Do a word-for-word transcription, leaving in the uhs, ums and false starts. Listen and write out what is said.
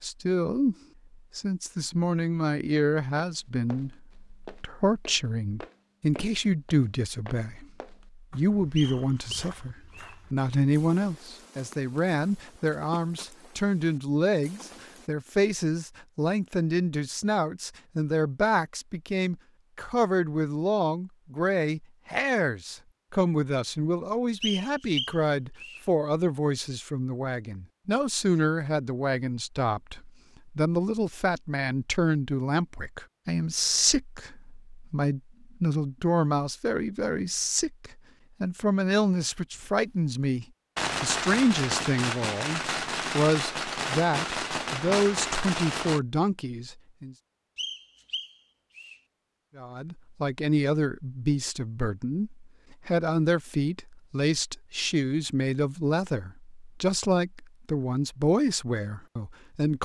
Still, since this morning my ear has been torturing. In case you do disobey, you will be the one to suffer, not anyone else. As they ran, their arms turned into legs, their faces lengthened into snouts, and their backs became covered with long, gray hairs. "Come with us, and we'll always be happy," cried four other voices from the wagon. No sooner had the wagon stopped than the little fat man turned to Lampwick. "I am sick, my little dormouse, very, very sick, and from an illness which frightens me." The strangest thing of all was that those twenty-four donkeys, God, like any other beast of burden, had on their feet laced shoes made of leather, just like the ones boys wear, and